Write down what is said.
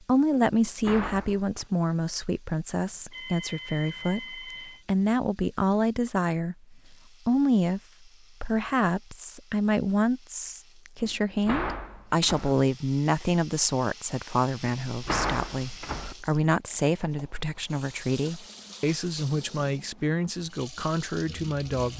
"Only let me see you happy once more, most sweet Princess," answered Fairyfoot, "and that will be all I desire. Only if, perhaps, I might once kiss your hand?" "I shall believe nothing of the sort," said Father Van Hove stoutly. "Are we not safe under the protection of our treaty?" "In cases in which my experiences go contrary to my dogma.